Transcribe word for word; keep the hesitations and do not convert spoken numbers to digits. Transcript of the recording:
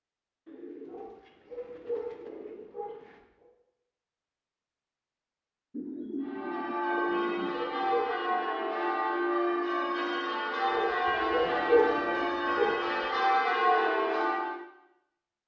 (no speech)